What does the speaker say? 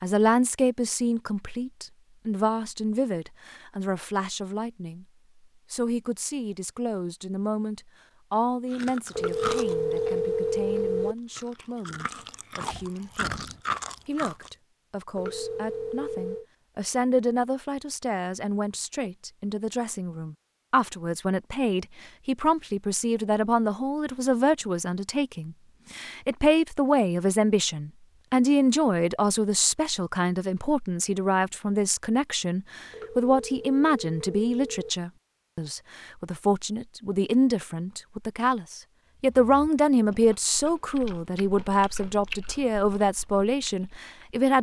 as the landscape is seen complete and vast and vivid under a flash of lightning, so he could see disclosed in a moment all the immensity of pain that can be contained in one short moment of human thought. He looked, of course, at nothing, ascended another flight of stairs, and went straight into the dressing-room. Afterwards, when it paid, he promptly perceived that upon the whole it was a virtuous undertaking. It paved the way of his ambition, and he enjoyed also the special kind of importance he derived from this connection with what he imagined to be literature. With the fortunate, with the indifferent, with the callous. Yet the wrong done him appeared so cruel that he would perhaps have dropped a tear over that spoliation if it had